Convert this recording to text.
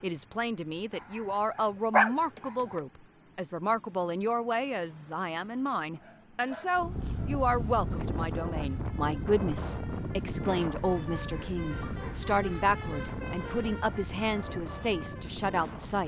It is plain to me that you are a remarkable group, as remarkable in your way as I am in mine. And so, you are welcome to my domain." "My goodness," exclaimed old Mr. King, starting backward and putting up his hands to his face to shut out the sight.